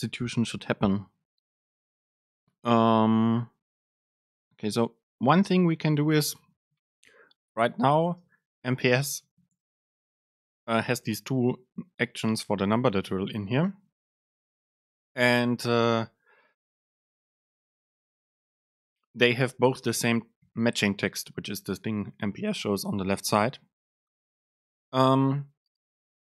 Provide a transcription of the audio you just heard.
substitution should happen. Okay, so one thing we can do is, right now, MPS has these two actions for the number literal in here. And they have both the same matching text, which is the thing MPS shows on the left side.